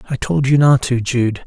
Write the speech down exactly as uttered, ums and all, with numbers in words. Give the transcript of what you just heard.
I told you not to, Jude.